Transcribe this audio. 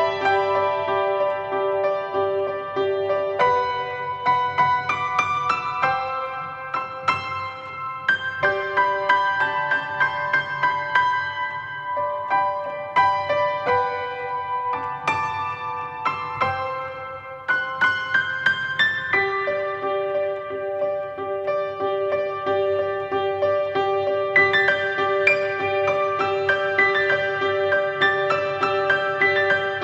(no speech)